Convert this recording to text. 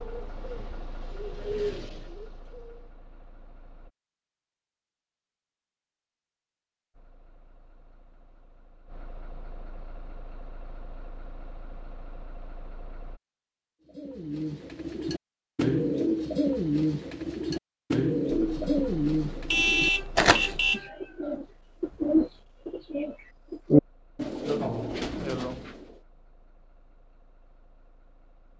Hello.